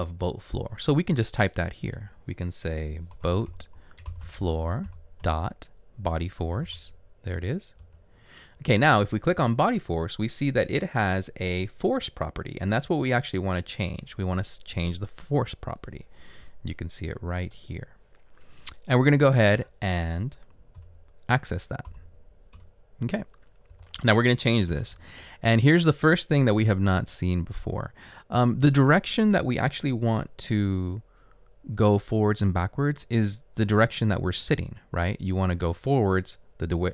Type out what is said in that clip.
of boat floor. So we can just type that here. We can say boat floor dot body force. There it is. Okay, now if we click on body force, we see that it has a force property, and that's what we actually want to change. We want to change the force property. You can see it right here. And we're going to go ahead and access that. Okay. Now we're going to change this. And here's the first thing that we have not seen before. The direction that we actually want to go forwards and backwards is the direction that we're sitting, right? You want to go forwards the